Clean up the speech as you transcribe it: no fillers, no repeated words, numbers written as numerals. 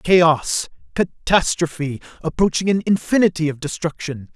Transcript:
chaos, catastrophe, approaching an infinity of destruction.